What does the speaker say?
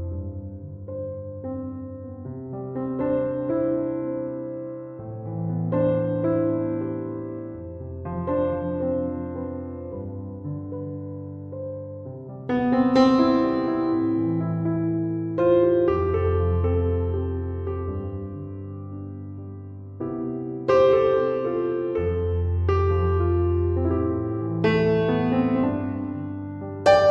(no speech)